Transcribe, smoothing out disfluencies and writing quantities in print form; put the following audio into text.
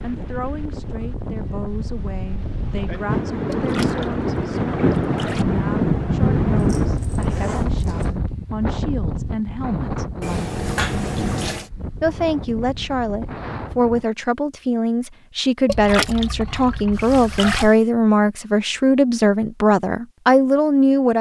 and throwing straight their bows away, they grasped their swords and now short rose a heavy shower on shields and helmets alike. No thank you, let Charlotte, for with her troubled feelings, she could better answer talking girls than parry the remarks of her shrewd observant brother. I little knew what